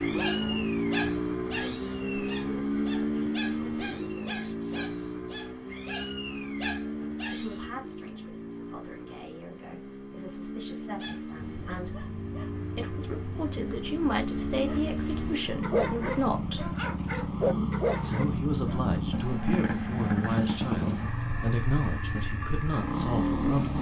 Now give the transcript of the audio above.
To have had strange business at Fotheringay a year ago is a suspicious circumstance, and it was reported that you might have stayed the execution, and would not. So he was obliged to appear before the wise child and acknowledge that he could not solve the problem.